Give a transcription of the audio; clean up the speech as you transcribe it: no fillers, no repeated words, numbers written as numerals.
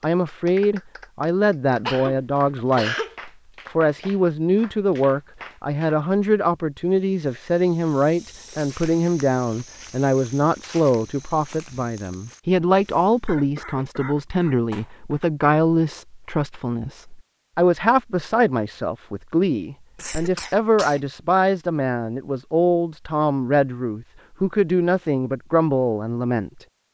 I am afraid I led that boy a dog's life, for as he was new to the work, I had 100 opportunities of setting him right and putting him down, and I was not slow to profit by them. He had liked all police constables tenderly, with a guileless trustfulness. I was half beside myself with glee, and if ever I despised a man, it was old Tom Redruth, who could do nothing but grumble and lament.